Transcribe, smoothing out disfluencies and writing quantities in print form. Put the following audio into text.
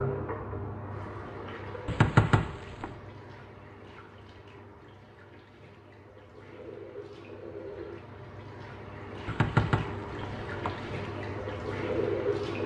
(no speech)